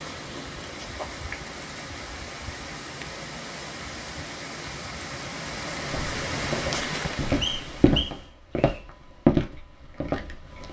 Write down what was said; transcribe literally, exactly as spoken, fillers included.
(no speech)